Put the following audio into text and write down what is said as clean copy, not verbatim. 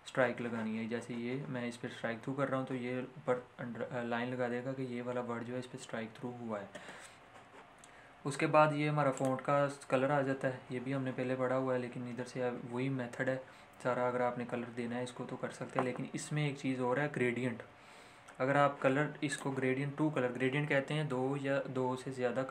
Strike लगानी है। जैसे ये मैं इस पर स्ट्राइक थ्रू कर रहा हूँ तो ये ऊपर लाइन लगा देगा कि ये वाला वर्ड जो है इस पर स्ट्राइक थ्रू हुआ है। उसके बाद ये हमारा फ़ॉन्ट का कलर आ जाता है, ये भी हमने पहले पढ़ा हुआ है, लेकिन इधर से वही मेथड है सारा। अगर आपने कलर देना है इसको तो कर सकते हैं, लेकिन इसमें एक चीज़ और है, ग्रेडियंट। अगर आप कलर इसको ग्रेडियंट 2 कलर, ग्रेडियंट कहते हैं 2 या 2 से ज़्यादा